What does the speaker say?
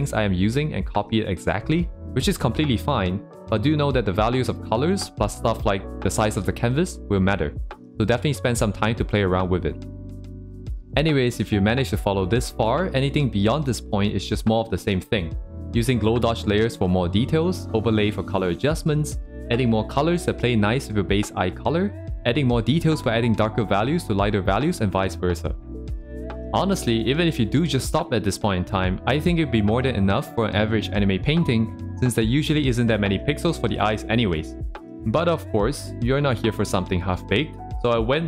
I am using and copy it exactly, which is completely fine, but do know that the values of colors plus stuff like the size of the canvas will matter, so definitely spend some time to play around with it. Anyways, if you manage to follow this far, anything beyond this point is just more of the same thing. Using glow dodge layers for more details, overlay for color adjustments, adding more colors that play nice with your base eye color, adding more details by adding darker values to lighter values, and vice versa. Honestly, even if you do just stop at this point in time, I think it'd be more than enough for an average anime painting, since there usually isn't that many pixels for the eyes anyways. But of course, you're not here for something half-baked, so I went